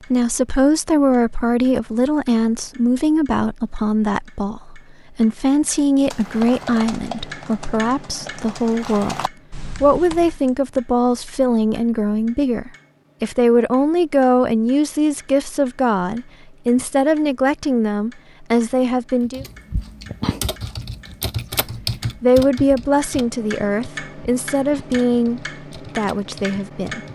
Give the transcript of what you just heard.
Now suppose there were a party of little ants moving about upon that ball, and fancying it a great island, or perhaps the whole world. What would they think of the balls filling and growing bigger? If they would only go and use these gifts of God, instead of neglecting them, as they have been doing, they would be a blessing to the earth, instead of being that which they have been.